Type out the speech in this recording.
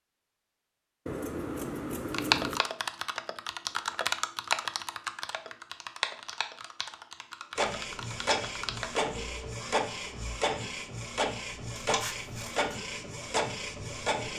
(no speech)